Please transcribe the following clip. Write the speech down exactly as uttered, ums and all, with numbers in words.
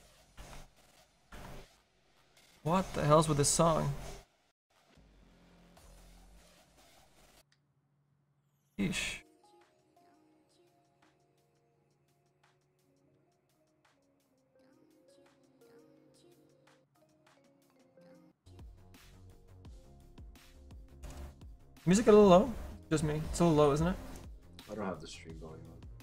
What the hell's with this song? Yeesh. Music a little low? Just me. It's a little low, isn't it? I don't have the stream going on.